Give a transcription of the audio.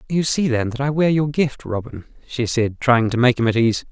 "You see then that I wear your gift, Robin," she said, trying to make him at ease.